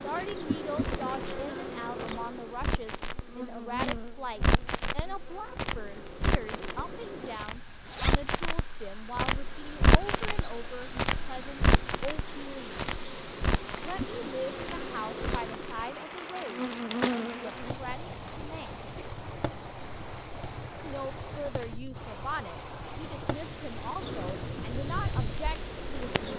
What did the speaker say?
Darting needles dodge in and out among the rushes in erratic flight, and a blackbird teeters up and down on a tool stem while repeating over and over his pleasant "Oh, please, let me live in a house by the side of the road," is a frantic command. Seeing no further use for Bonnet, he dismissed him also, and did not object to his